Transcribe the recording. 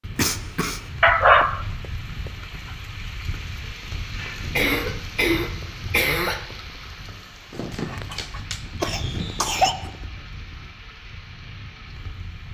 (no speech)